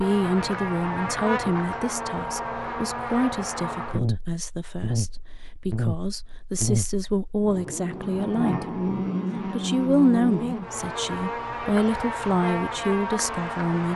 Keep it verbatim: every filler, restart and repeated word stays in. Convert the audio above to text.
Bee into the room and told him that this task was quite as difficult as the first, because the sisters were all exactly alike. "But you will know me," said she, "by a little fly which you will discover on my